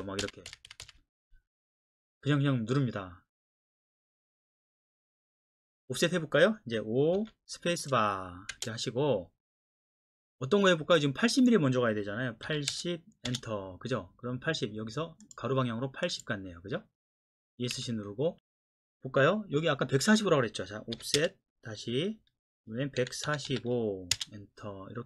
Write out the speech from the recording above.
막 이렇게 그냥 누릅니다. 옵셋 해볼까요? 이제 5 스페이스바 이렇게 하시고 어떤 거 해볼까요? 지금 80mm 먼저 가야 되잖아요. 80 엔터 그죠? 그럼 80 여기서 가로 방향으로 80 같네요. 그죠? ESC 누르고 볼까요? 여기 아까 140이라고 그랬죠. 자 옵셋 다시 145 엔터 이렇게